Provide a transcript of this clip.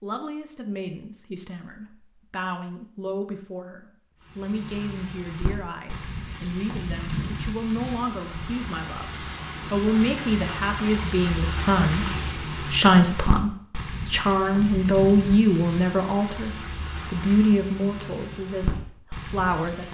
"Loveliest of maidens," he stammered, bowing low before her, "let me gaze into your dear eyes and read in them that you will no longer refuse my love, but will make me the happiest being the sun shines upon. Charm, and though you will never alter, the beauty of mortals is as a flower that